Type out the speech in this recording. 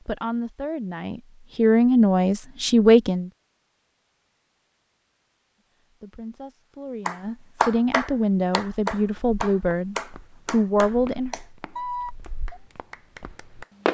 But on the third night, hearing a noise, she wakened. The Princess Florina sitting at the window with a beautiful bluebird, who warbled in